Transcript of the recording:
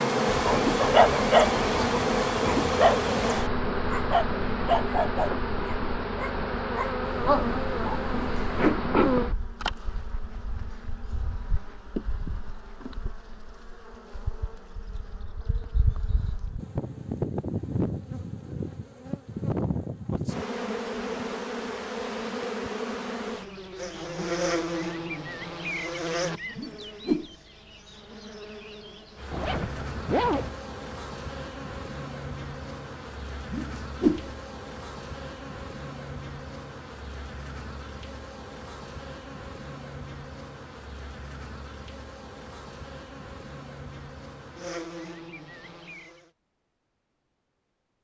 (no speech)